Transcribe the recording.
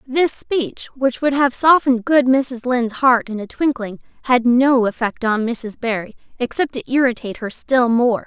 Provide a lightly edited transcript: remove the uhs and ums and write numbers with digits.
This speech, which would have softened good Mrs. Lynde's heart in a twinkling, had no effect on Mrs. Barry, except to irritate her still more.